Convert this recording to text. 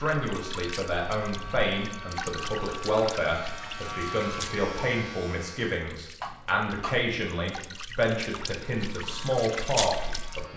strenuously for their own fame and for the public welfare, had begun to feel painful misgivings, and occasionally ventured to hint a small part of